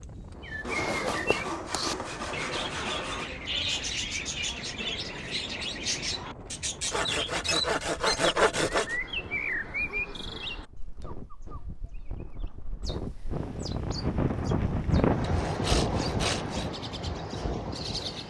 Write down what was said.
(no speech)